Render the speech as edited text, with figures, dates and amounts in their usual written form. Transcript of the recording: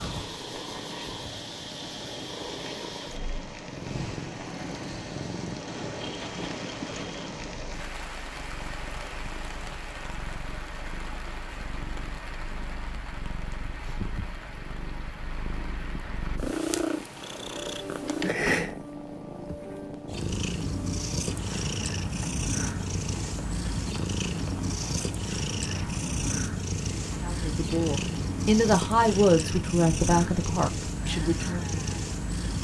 Into the high woods which were at the back of the park. Should we turn?